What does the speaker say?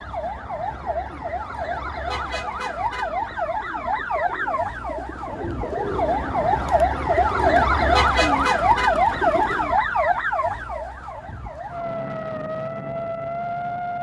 (no speech)